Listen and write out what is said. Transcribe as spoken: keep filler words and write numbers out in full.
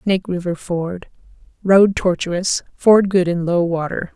Snake River Ford. Road tortuous, ford good in low water.